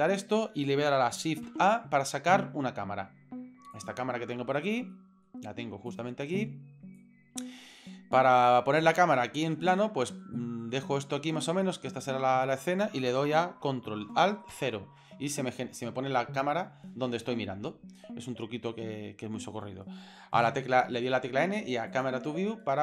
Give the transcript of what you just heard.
dar esto y le voy a dar a la Shift A para sacar una cámara. Esta cámara que tengo por aquí, la tengo justamente aquí. Para poner la cámara aquí en plano, pues dejo esto aquí más o menos, que esta será la escena, y le doy a Control Alt 0 y se me pone la cámara donde estoy mirando. Es un truquito que es muy socorrido. Le di a la tecla N y a Camera to View para